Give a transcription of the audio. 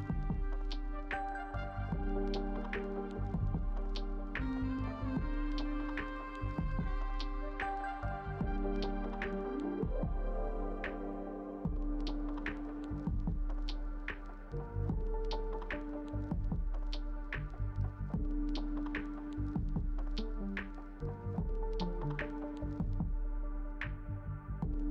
(no speech)